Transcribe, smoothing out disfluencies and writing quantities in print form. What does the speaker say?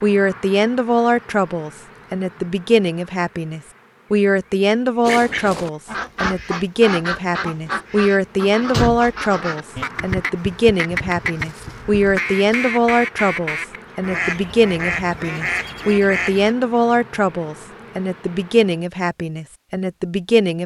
We are at the end of all our troubles, and at the beginning of happiness. We are at the end of all our troubles, and at the beginning of happiness. We are at the end of all our troubles, and at the beginning of happiness. We are at the end of all our troubles, and at the beginning of happiness. We are at the end of all our troubles, and at the beginning of happiness, and at the beginning of